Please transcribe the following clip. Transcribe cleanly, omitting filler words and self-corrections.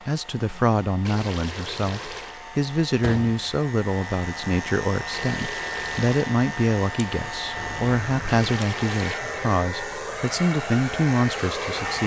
As to the fraud on Madeline herself, his visitor knew so little about its nature or extent that it might be a lucky guess, or a haphazard accusation of cause that seemed a thing too monstrous to succeed.